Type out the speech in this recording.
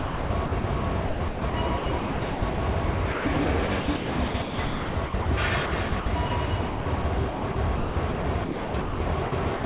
(no speech)